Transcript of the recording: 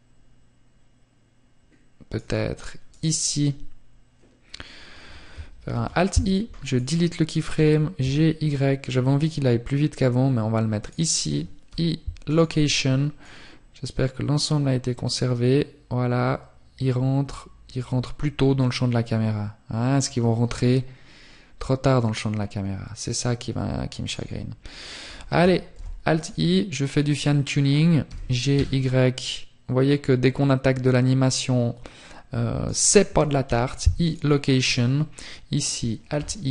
peut-être ici, faire un Alt-I, je delete le keyframe, GY, j'avais envie qu'il aille plus vite qu'avant, mais on va le mettre ici, location, j'espère que l'ensemble a été conservé, voilà, il rentre plus tôt dans le champ de la caméra, hein, est-ce qu'ils vont rentrer trop tard dans le champ de la caméra, c'est ça qui me chagrine. Allez, Alt-I, je fais du fine tuning, GY, vous voyez que dès qu'on attaque de l'animation, c'est pas de la tarte, location, ici Alt-I,